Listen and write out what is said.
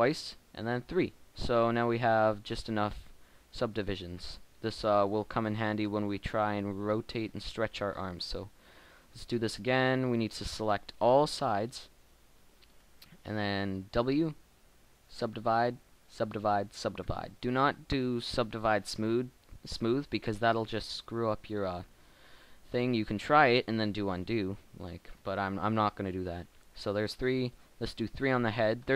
twice, and then 3. So now we have just enough subdivisions. This will come in handy when we try and rotate and stretch our arms. So let's do this again. We need to select all sides, and then W, subdivide, subdivide, subdivide. Do not do subdivide smooth because that'll just screw up your thing. You can try it and then do undo, but I'm not gonna do that. So there's 3. Let's do 3 on the head.